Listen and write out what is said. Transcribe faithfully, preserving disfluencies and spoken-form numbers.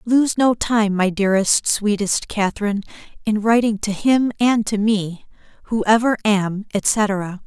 Lose no time, my dearest, sweetest Catherine, in writing to him and to me, whoever am, et cetera.